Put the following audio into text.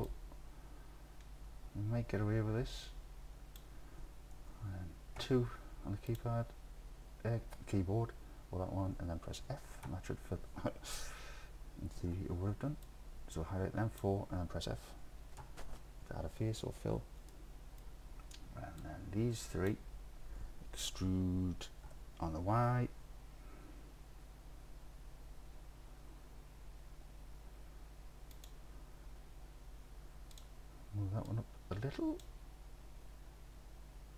We might get away with this. And 2 on the keypad, keyboard, or that one, and then press F, and that should fit into the work done. So highlight M4 and then press F to add a face or fill. And then these 3, extrude on the Y, move that one up a little,